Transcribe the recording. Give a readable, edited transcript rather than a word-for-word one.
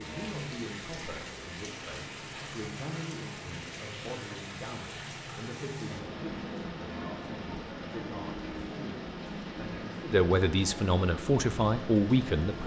Neodymium copper and nickel were examining instruments of ordinary gamma in the 15th century. Whether these phenomena fortify or weaken the